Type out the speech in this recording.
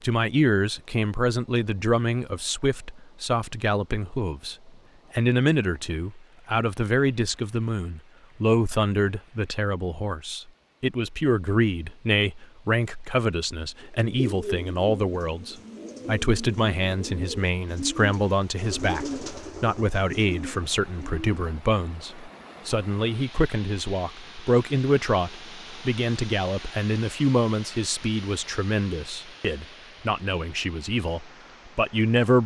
To my ears came presently the drumming of swift, soft-galloping hooves, and in a minute or two, out of the very disk of the moon, low thundered the terrible horse. It was pure greed, nay, rank covetousness, an evil thing in all the worlds. I twisted my hands in his mane and scrambled onto his back, not without aid from certain protuberant bones. Suddenly he quickened his walk, broke into a trot, began to gallop, and in a few moments his speed was tremendous. Not knowing she was evil, but you never